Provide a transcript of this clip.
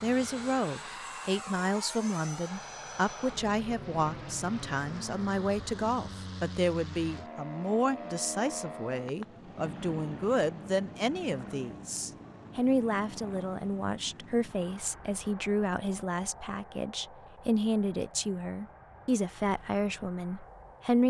There is a road, 8 miles from London, up which I have walked sometimes on my way to golf. But there would be a more decisive way of doing good than any of these. Henry laughed a little and watched her face as he drew out his last package and handed it to her. He's a fat Irishwoman. Henry